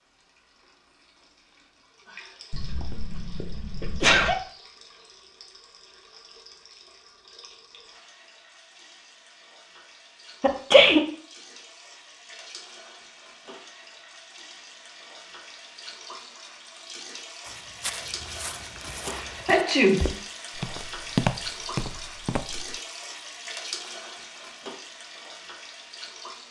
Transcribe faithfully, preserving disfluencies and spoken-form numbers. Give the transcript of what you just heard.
Achoo.